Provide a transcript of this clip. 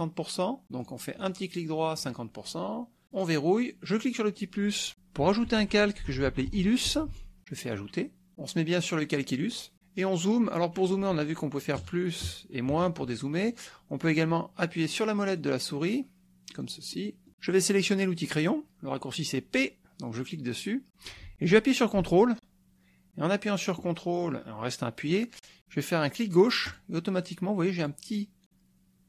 50%, donc on fait un petit clic droit, 50%, on verrouille, je clique sur le petit plus pour ajouter un calque que je vais appeler Ilus, je fais ajouter, on se met bien sur le calque Ilus, et on zoome. Alors pour zoomer, on a vu qu'on pouvait faire plus et moins pour dézoomer, on peut également appuyer sur la molette de la souris, comme ceci, je vais sélectionner l'outil crayon, le raccourci c'est P, donc je clique dessus, et je vais appuyer sur CTRL, et en appuyant sur CTRL, en restant appuyé, je vais faire un clic gauche, et automatiquement, vous voyez, j'ai un petit